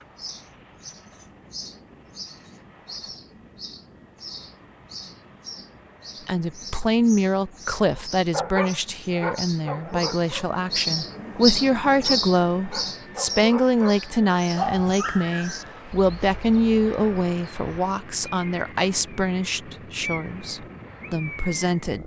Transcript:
And a plain mural cliff that is burnished here and there by glacial action. With your heart aglow, spangling Lake Tenaya and Lake May will beckon you away for walks on their ice-burnished shores. Them presented